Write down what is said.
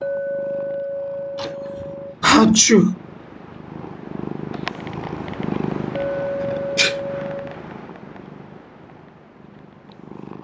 Achoo!